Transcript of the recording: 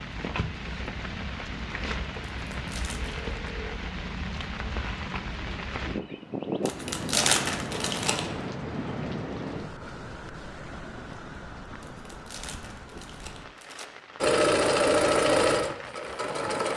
(no speech)